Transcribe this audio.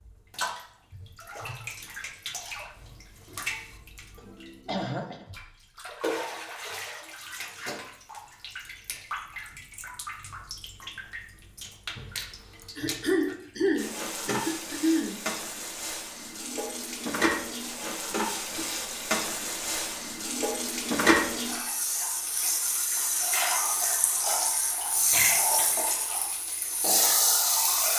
(no speech)